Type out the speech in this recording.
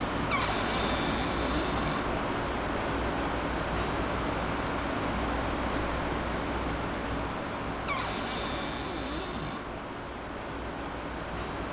(no speech)